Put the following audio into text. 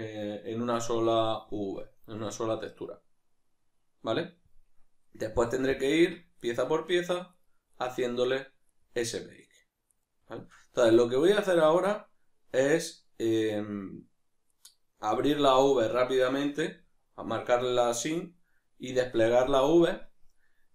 en una sola UV, en una sola textura, ¿vale? Después tendré que ir pieza por pieza haciéndole ese bake, ¿vale? Entonces lo que voy a hacer ahora es abrir la UV rápidamente, a marcarle la sin y desplegar la UV